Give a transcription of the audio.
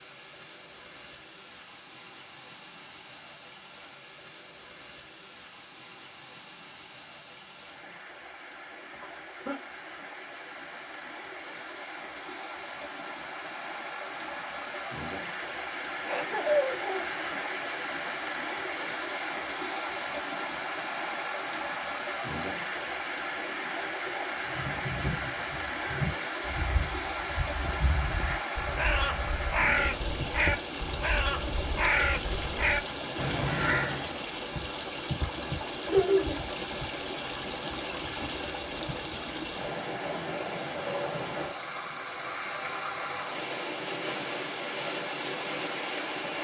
(no speech)